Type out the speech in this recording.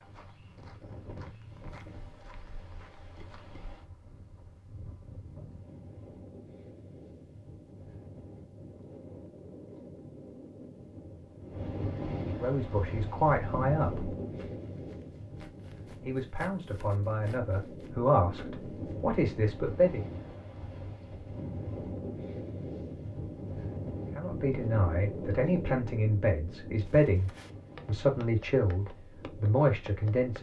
Rosebush is quite high up. He was pounced upon by another, who asked, "What is this but bedding?" It cannot be denied that any planting in beds is bedding, and suddenly chilled, the moisture condenses